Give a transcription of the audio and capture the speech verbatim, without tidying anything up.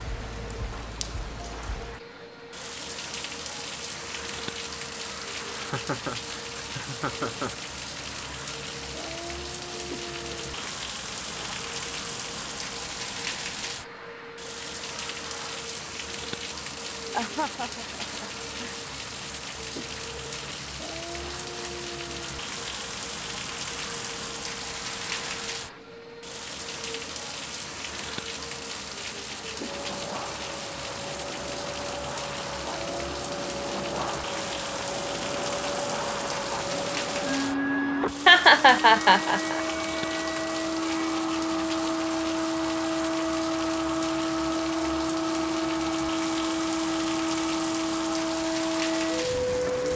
(no speech)